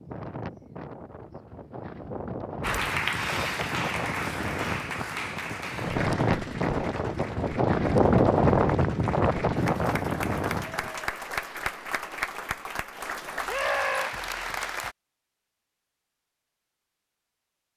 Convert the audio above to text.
(no speech)